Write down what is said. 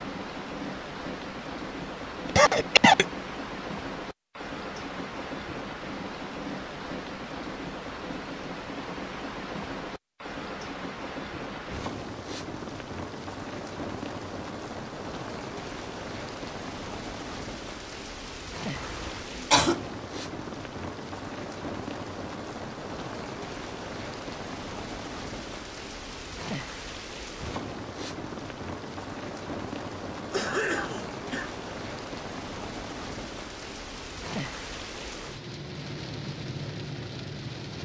(no speech)